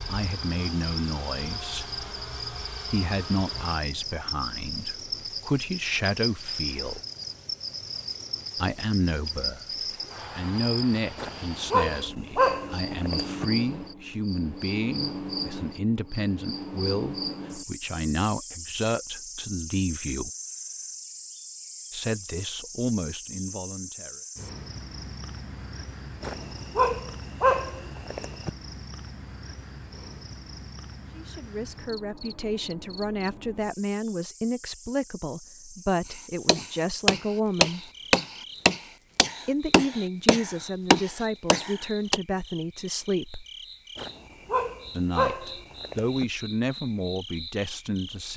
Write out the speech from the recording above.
I had made no noise. He had not eyes behind. Could his shadow feel? I am no bird, and no net ensnares me. I am a free human being with an independent will, which I now exert to leave you. Said this almost involuntarily. She should risk her reputation to run after that man was inexplicable, but it was just like a woman. In the evening, Jesus and the disciples returned to Bethany to sleep. The night, though we should never more be destined to see